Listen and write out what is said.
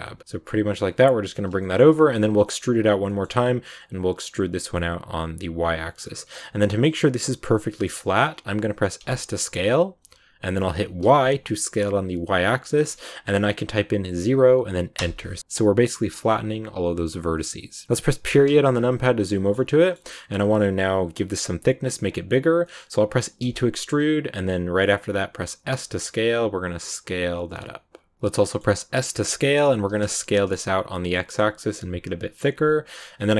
tab. So pretty much like that, we're just going to bring that over, and then we'll extrude it out one more time, and we'll extrude this one out on the y-axis. And then to make sure this is perfectly flat, I'm going to press S to scale, and then I'll hit Y to scale on the y-axis, and then I can type in 0 and then enter. So we're basically flattening all of those vertices. Let's press period on the numpad to zoom over to it, and I want to now give this some thickness, make it bigger. So I'll press E to extrude, and then right after that press S to scale. We're going to scale that up. Let's also press S to scale, and we're going to scale this out on the x-axis and make it a bit thicker. And then